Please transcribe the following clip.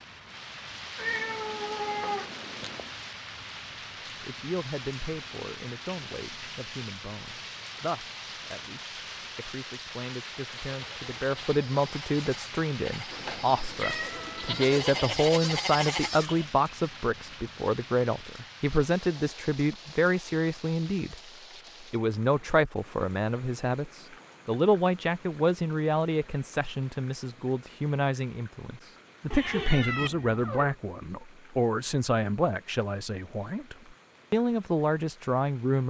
Its yield had been paid for in its own weight of human bones. Thus, at least, the priest explained its disappearance to the barefooted multitude that streamed in, awestruck, to gaze at the hole in the side of the ugly box of bricks before the great altar. He presented this tribute very seriously indeed. It was no trifle for a man of his habits. The little white jacket was in reality a concession to Mrs. Gould's humanizing influence. The picture painted was a rather black one, or since I am black, shall I say white? The feeling of the largest drawing-room